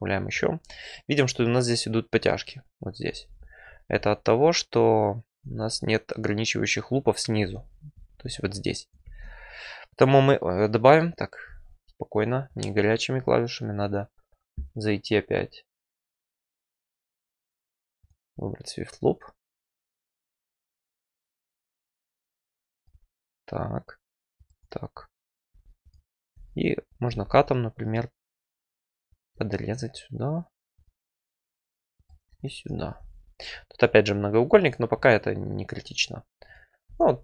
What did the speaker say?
Добавляем еще. Видим, что у нас здесь идут потяжки. Вот здесь. Это от того, что у нас нет ограничивающих лупов снизу. То есть вот здесь. Поэтому мы добавим так спокойно, не горячими клавишами. Надо зайти опять. Выбрать Swift Loop. Так. И можно катом, например, подрезать сюда и сюда. Тут опять же многоугольник, но пока это не критично. Ну,